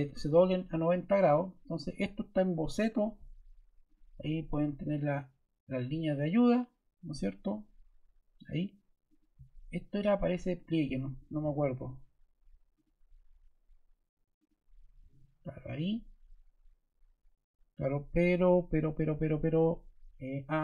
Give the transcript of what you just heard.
se doblen a 90 grados. Entonces esto está en boceto. Ahí pueden tener las líneas de ayuda, ¿no es cierto? Ahí. Esto era, parece pliegue, no me acuerdo. Claro, ahí. Claro, pero.